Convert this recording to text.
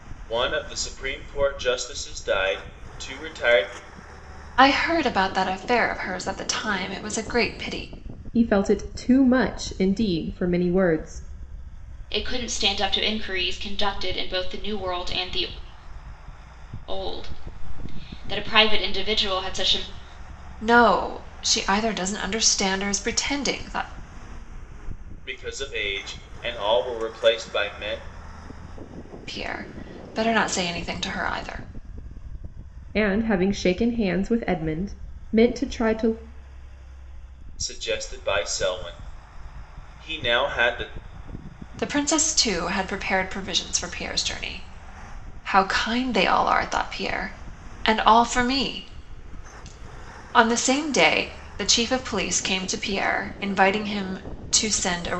One of the Supreme Court justices died, 2 retired. I heard about that affair of hers at the time. It was a great pity. He felt it too much, indeed, for many words. It couldn't stand up to inquiries conducted in both the New World and the Old. That a private individual had such a... No, she either doesn't understand or is pretending that... Because of age, and all were replaced by men. Pierre, better not say anything to her either. And, having shaken hands with Edmund, meant to try to... Suggested by Selwyn. He now had The princess, too, had prepared provisions for Pierre's journey. How kind they all are, thought Pierre. And all for me. On the same day, the chief of police came to Pierre, inviting him to send a